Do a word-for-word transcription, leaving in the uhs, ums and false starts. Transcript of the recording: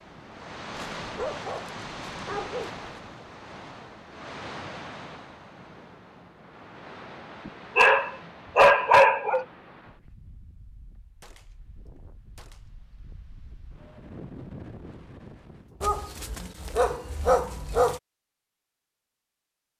(no speech)